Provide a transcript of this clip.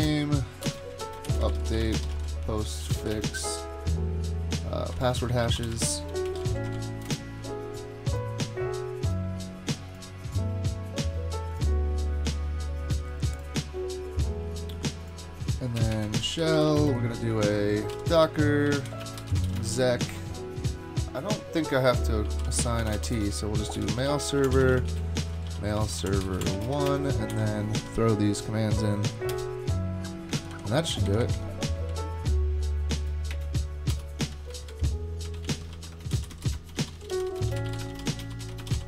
update, postfix, password hashes. And then shell, we're going to do a docker exec. I don't think I have to assign IT, so we'll just do mail server 1, and then throw these commands in. And that should do it.